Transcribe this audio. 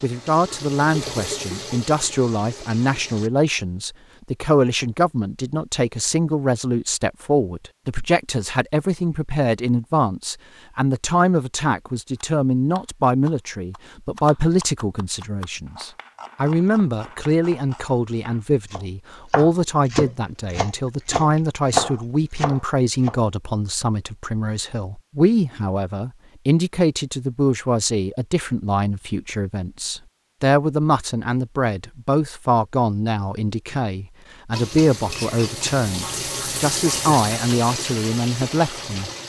With regard to the land question, industrial life and national relations, the coalition government did not take a single resolute step forward. The projectors had everything prepared in advance, and the time of attack was determined not by military, but by political considerations. I remember clearly and coldly and vividly all that I did that day until the time that I stood weeping and praising God upon the summit of Primrose Hill. We, however, indicated to the bourgeoisie a different line of future events. There were the mutton and the bread, both far gone now in decay, and a beer bottle overturned, just as I and the artillerymen had left them.